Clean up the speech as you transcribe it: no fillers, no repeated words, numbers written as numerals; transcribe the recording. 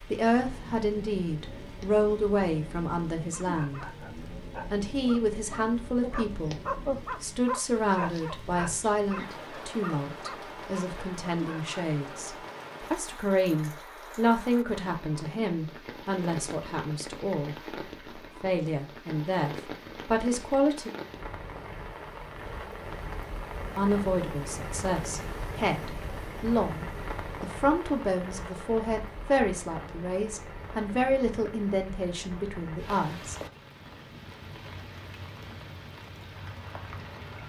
The earth had indeed rolled away from under his land, and he, with his handful of people, stood surrounded by a silent tumult as of contending shades. As to Karim, nothing could happen to him unless what happens to all, failure and death, but his quality unavoidable success. Head long, the frontal bones of the forehead very slightly raised, and very little indentation between the eyes.